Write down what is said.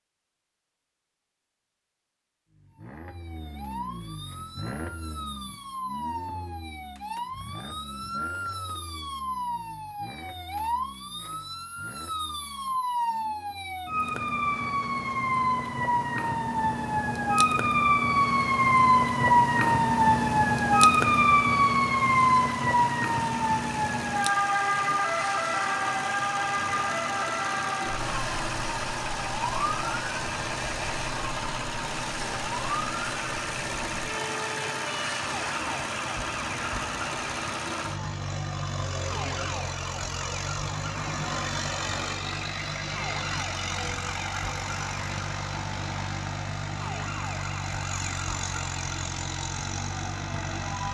(no speech)